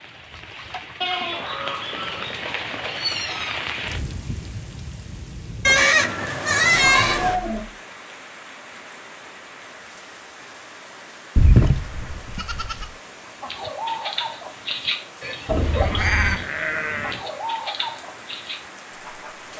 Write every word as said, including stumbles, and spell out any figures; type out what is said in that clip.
(no speech)